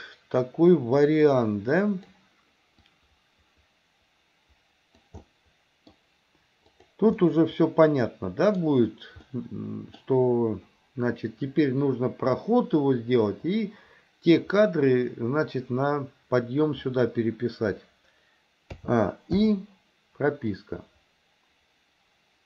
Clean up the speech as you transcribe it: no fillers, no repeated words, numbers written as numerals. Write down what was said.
такой вариант, да? Тут уже все понятно, да, будет, что, значит, теперь нужно проход его сделать и те кадры, значит, на подъем сюда переписать. И прописка.